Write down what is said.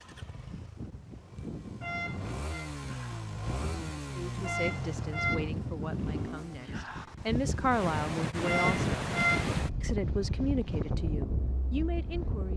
Moved a safe distance, waiting for what might come next. And Miss Carlyle moved away also. The accident was communicated to you. You made inquiries.